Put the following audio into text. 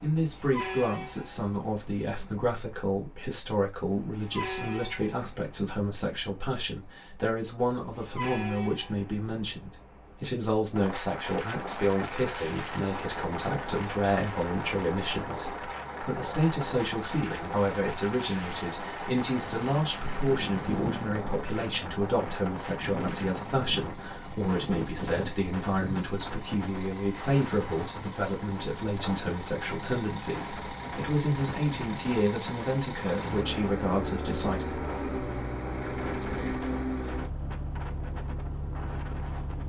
In this brief glance at some of the ethnographical, historical, religious and literary aspects of homosexual passion, there is one other phenomenon which may be mentioned. It involved no sexual acts beyond kissing, naked contact, and rare involuntary emissions. But the state of social feeling, however it originated, induced a large proportion of the ordinary population to adopt homosexuality as a fashion, or it may be said the environment was peculiarly favourable to the development of latent homosexual tendencies. It was in his 18th year that an event occurred which he regards as decisive.